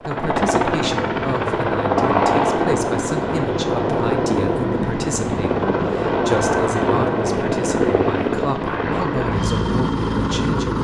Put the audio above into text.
The participation of an idea takes place by some image of the idea in the participator. Just as a body is participated by a copy, our bodies are open and changeable.